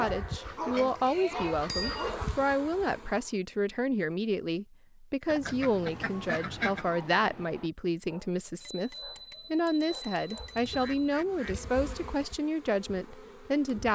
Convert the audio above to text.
cottage. You will always be welcome, for I will not press you to return here immediately, because you only can judge how far that might be pleasing to Mrs. Smith, and on this head I shall be no more disposed to question your judgment than to doubt